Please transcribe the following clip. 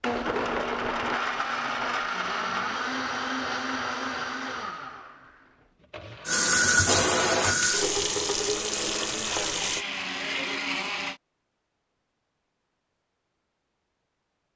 (no speech)